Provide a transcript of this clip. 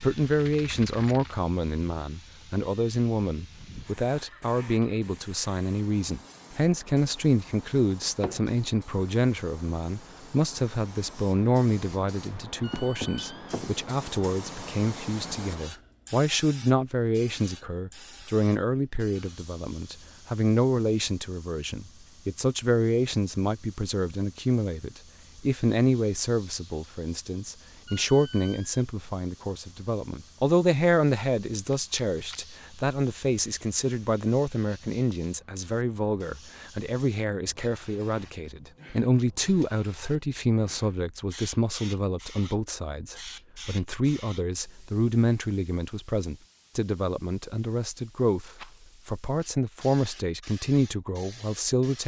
Certain variations are more common in man and others in woman, without our being able to assign any reason. Hence, Canestrini concludes that some ancient progenitor of man must have had this bone normally divided into two portions, which afterwards became fused together. Why should not variations occur during an early period of development, having no relation to reversion? Yet such variations might be preserved and accumulated, if in any way serviceable, for instance, in shortening and simplifying the course of development. Although the hair on the head is thus cherished, that on the face is considered by the North American Indians as very vulgar, and every hair is carefully eradicated. In only 2 out of 30 female subjects was this muscle developed on both sides, but in 3 others the rudimentary ligament was present. The development and arrested growth, for parts in the former state continue to grow while still retaining